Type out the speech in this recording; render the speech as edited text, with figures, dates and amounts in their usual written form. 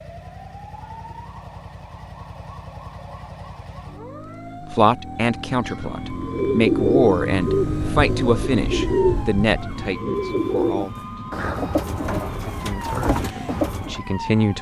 Plot and counterplot. Make war and fight to a finish. The net tightens for all. She continued to